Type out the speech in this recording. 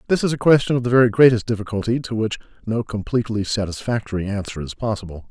This is a question of the very greatest difficulty to which no completely satisfactory answer is possible.